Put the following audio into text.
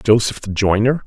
Joseph the Joiner,